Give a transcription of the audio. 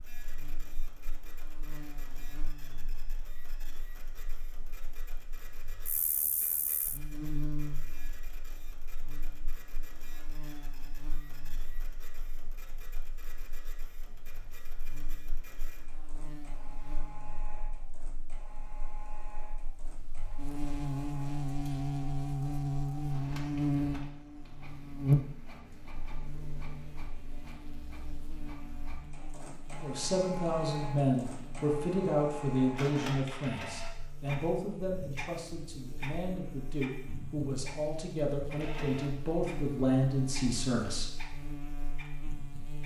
7,000 men were fitted out for the invasion of France, and both of them entrusted to the command of the Duke, who was altogether unacquainted both with land and sea service.